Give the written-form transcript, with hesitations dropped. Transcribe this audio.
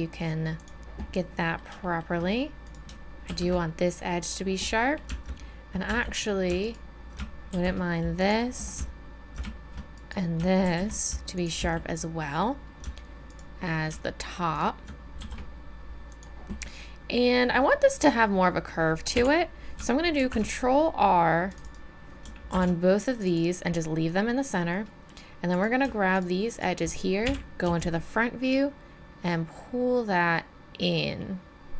you can get that properly. I do want this edge to be sharp, and actually wouldn't mind this and this to be sharp as well as the top. And I want this to have more of a curve to it, so I'm going to do Control R on both of these and just leave them in the center. And then we're going to grab these edges here, go into the front view, and pull that in.